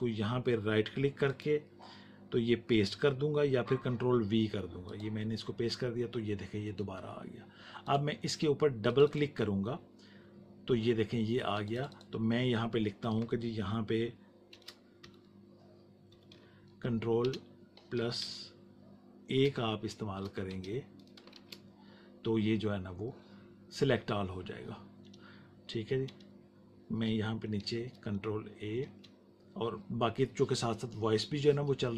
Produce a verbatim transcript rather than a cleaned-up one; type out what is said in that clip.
तो यहाँ पे राइट क्लिक करके तो ये पेस्ट कर दूंगा या फिर कंट्रोल वी कर दूंगा। ये मैंने इसको पेस्ट कर दिया तो ये देखें ये दोबारा आ गया। अब मैं इसके ऊपर डबल क्लिक करूँगा तो ये देखें ये आ गया। तो मैं यहाँ पे लिखता हूँ कि जी यहाँ पे कंट्रोल प्लस एक आप इस्तेमाल करेंगे तो ये जो है ना वो सिलेक्ट ऑल हो जाएगा। ठीक है जी, मैं यहाँ पे नीचे कंट्रोल ए और बाकी चूँकि साथ साथ वॉइस भी जो है ना वो चल